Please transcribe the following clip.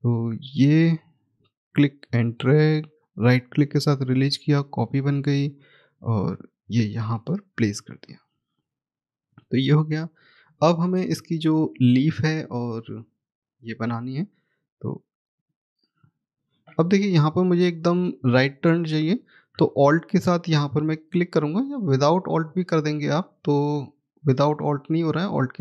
तो ये click and drag, right click के साथ रिलीज किया, कॉपी बन गई और ये यहाँ पर प्लेस कर दिया। तो ये हो गया। अब हमें इसकी जो लीफ है और ये बनानी है। तो अब देखिए यहाँ पर मुझे एकदम राइट टर्न चाहिए, तो ऑल्ट के साथ यहाँ पर मैं क्लिक करूँगा, या विदाउट ऑल्ट भी कर देंगे आप, तो विदाउट ऑल्ट नहीं हो रहा है, ऑल्ट